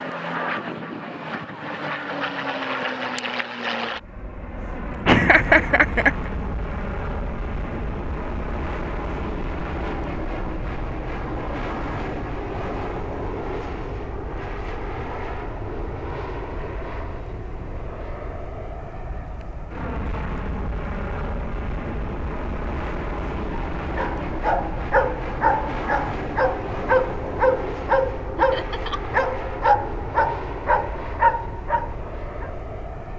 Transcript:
(no speech)